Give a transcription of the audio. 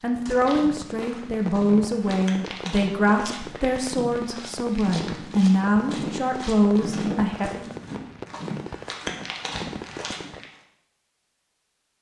And throwing straight their bows away, they grasped their swords so bright, and now sharp blows ahead.